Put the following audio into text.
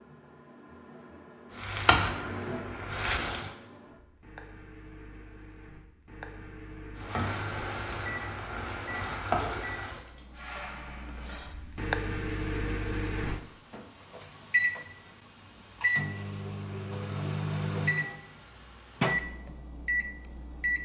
(no speech)